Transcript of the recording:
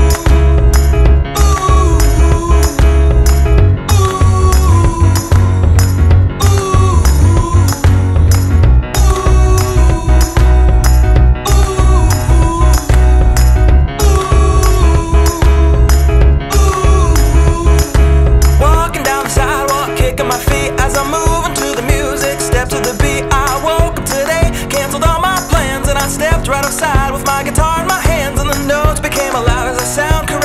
Stepped right outside with my guitar in my hands, and the notes became aloud as I sound correct.